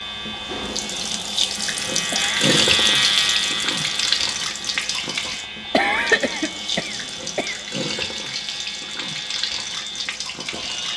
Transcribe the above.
(no speech)